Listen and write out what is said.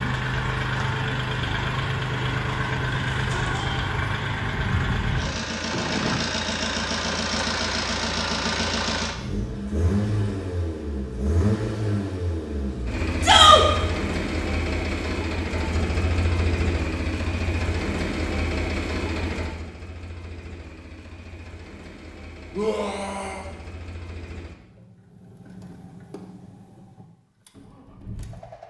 (no speech)